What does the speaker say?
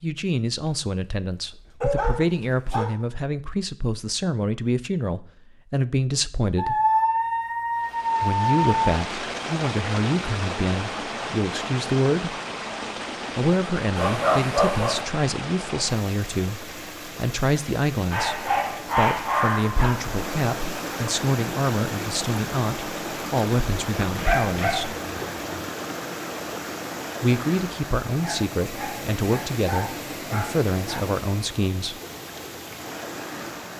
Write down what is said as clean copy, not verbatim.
Eugene is also in attendance, with a pervading air upon him of having presupposed the ceremony to be a funeral, and of being disappointed. When you look back, you wonder how you can have been. You'll excuse the word? Aware of her enemy, Lady Tippins tries a youthful sally or two, and tries the eyeglass, but from the impenetrable cap and snorting armor of the stony aunt, all weapons rebound powerless. We agree to keep our own secret and to work together in furtherance of our own schemes.